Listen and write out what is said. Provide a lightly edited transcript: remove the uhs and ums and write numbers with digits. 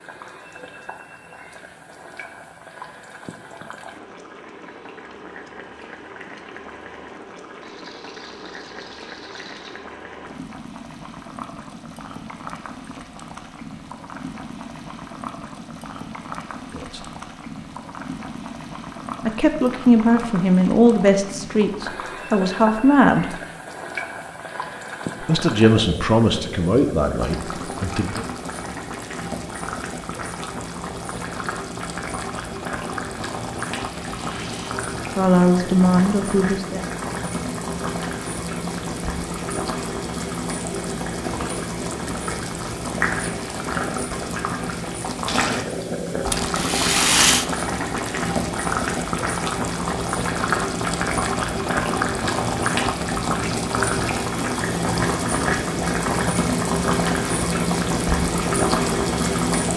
I kept looking about for him in all the best streets. I was half mad. Mr. Jameson promised to come out that night and to... Carlyle's demand of who was there.